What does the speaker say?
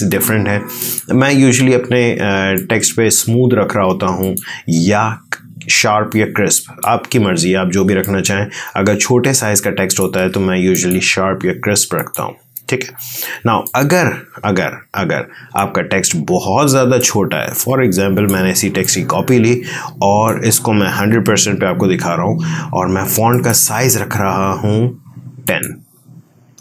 Different है। मैं usually अपने टेक्स्ट पे स्मूथ रख रहा होता हूँ या शार्प या क्रिस्प, आपकी मर्ज़ी है, आप जो भी रखना चाहें। अगर छोटे साइज़ का टेक्स्ट होता है तो मैं यूजुअली शार्प या क्रिस्प रखता हूँ, ठीक है। नाउ अगर आपका टेक्स्ट बहुत ज़्यादा छोटा है, फॉर एग्जांपल मैंने इसी टेक्स्ट की कॉपी ली और इसको मैं 100% पे आपको दिखा रहा हूँ और मैं फ़ॉन्ट का साइज़ रख रहा हूँ 10,